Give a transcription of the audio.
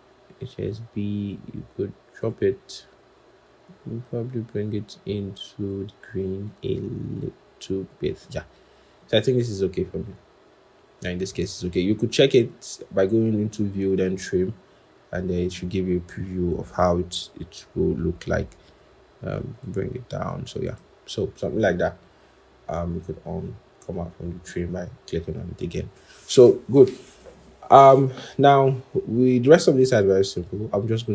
HSB, you could drop it. We'll probably bring it into the green a little bit. Yeah, so I think this is okay for me. Now in this case, it's okay. You could check it by going into view, then trim, and then it should give you a preview of how it will look like. Bring it down. So yeah, so something like that. We could come out from the trim by clicking on it again. So good. Now the rest of this is very simple. I'm just going